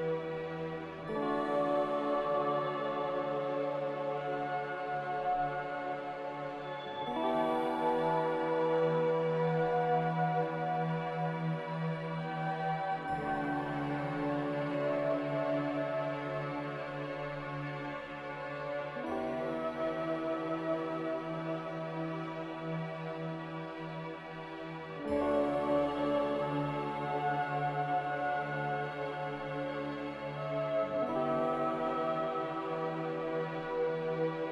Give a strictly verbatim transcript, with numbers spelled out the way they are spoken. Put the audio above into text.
(no speech)